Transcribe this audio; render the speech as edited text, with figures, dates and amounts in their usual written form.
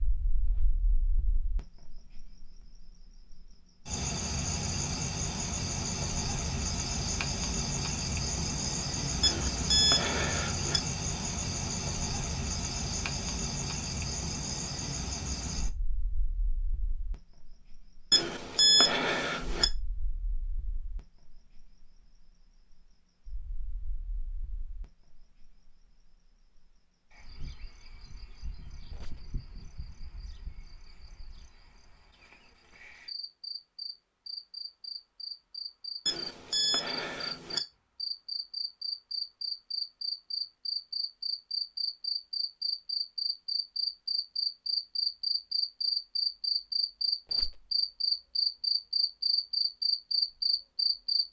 (no speech)